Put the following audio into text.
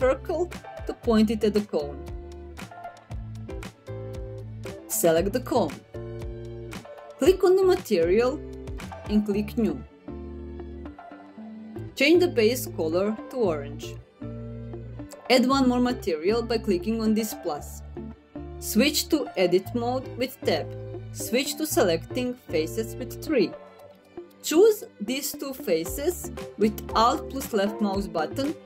circle to point it at the cone. Select the cone. Click on the material and click New. Change the base color to orange. Add one more material by clicking on this plus. Switch to Edit mode with Tab. Switch to selecting faces with 3. Choose these two faces with Alt plus left mouse button